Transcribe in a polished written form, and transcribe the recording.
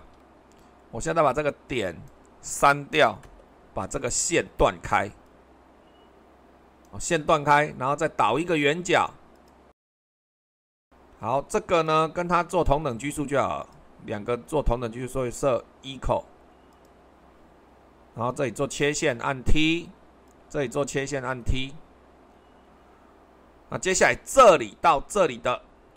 我现在把这个点删掉，把这个线断开。线断开，然后再导一个圆角。好，这个呢跟它做同等居数就好了，两个做同等居数，所以设 equal。然后这里做切线按 T， 这里做切线按 T。那接下来这里到这里的